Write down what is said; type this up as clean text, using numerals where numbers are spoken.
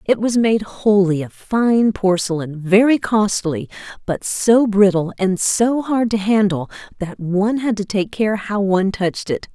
It was made wholly of fine porcelain, very costly, but so brittle and so hard to handle that one had to take care how one touched it.